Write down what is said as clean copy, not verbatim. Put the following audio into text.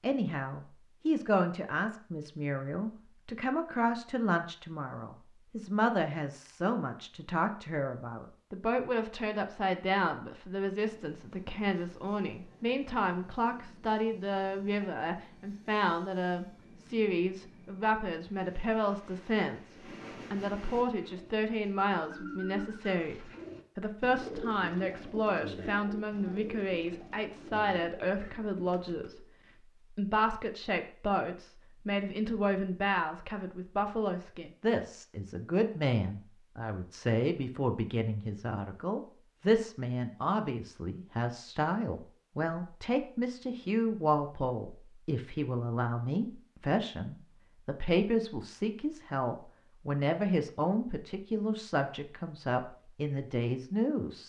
Anyhow, he is going to ask Miss Muriel to come across to lunch tomorrow. His mother has so much to talk to her about. The boat would have turned upside down but for the resistance of the canvas awning. Meantime, Clark studied the river and found that a series of rapids made a perilous descent, and that a portage of 13 miles would be necessary. For the first time, the explorers found among the rickarees 8-sided, earth-covered lodges, and basket-shaped boats made of interwoven boughs covered with buffalo skin. This is a good man, I would say, before beginning his article. This man obviously has style. Well, take Mr. Hugh Walpole, if he will allow me. Profession. The papers will seek his help whenever his own particular subject comes up in the day's news.